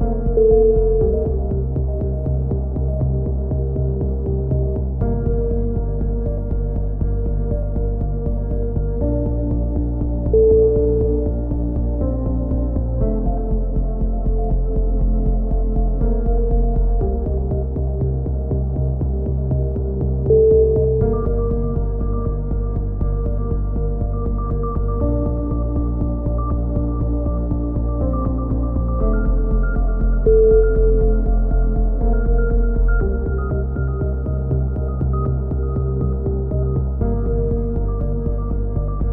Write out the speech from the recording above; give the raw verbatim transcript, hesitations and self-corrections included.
(no speech)